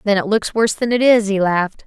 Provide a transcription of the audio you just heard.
Then it looks worse than it is, he laughed.